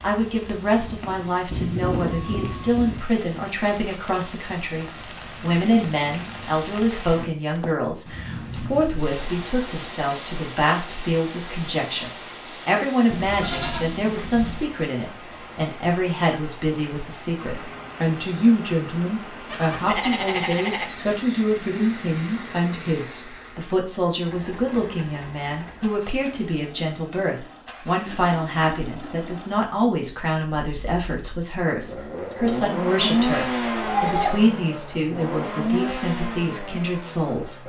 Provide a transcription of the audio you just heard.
I would give the rest of my life to know whether he is still in prison or tramping across the country." Women and men, elderly folk and young girls, forthwith betook themselves to the vast fields of conjecture. Every one imagined that there was some secret in it, and every head was busy with the secret. "And to you, gentlemen, a happy holiday, such as you have given him and his." The foot soldier was a good-looking young man, who appeared to be of gentle birth. One final happiness that does not always crown a mother's efforts was hers. Her son worshipped her, and between these two there was the deep sympathy of kindred souls.